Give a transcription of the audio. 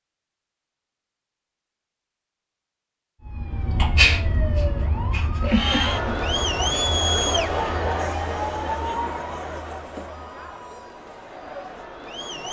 (no speech)